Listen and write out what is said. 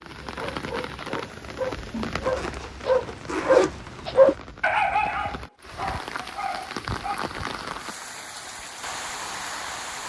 (no speech)